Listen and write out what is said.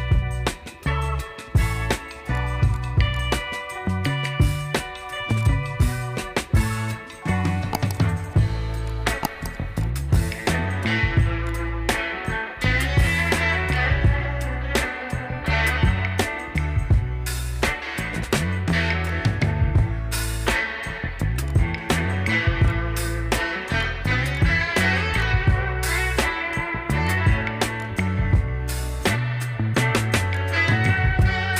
(no speech)